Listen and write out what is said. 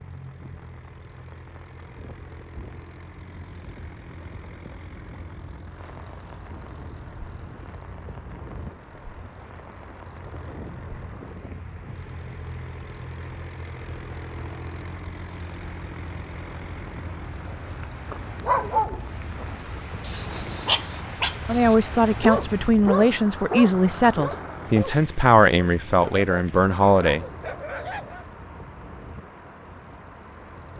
I always thought accounts between relations were easily settled. The intense power Amory felt later in Burn Holiday